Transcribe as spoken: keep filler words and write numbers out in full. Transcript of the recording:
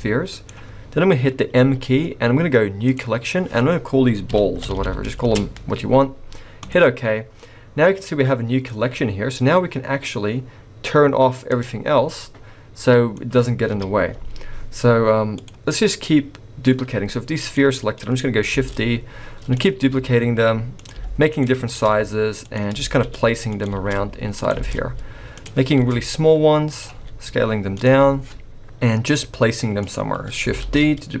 spheres. Then I'm going to hit the M key and I'm going to go new collection and I'm going to call these balls or whatever. Just call them what you want. Hit OK. Now you can see we have a new collection here. So now we can actually turn off everything else so it doesn't get in the way. So um, let's just keep duplicating. So if these spheres selected, I'm just going to go Shift D. I'm going to keep duplicating them, making different sizes and just kind of placing them around inside of here. Making really small ones, scaling them down, and just placing them somewhere. Shift D to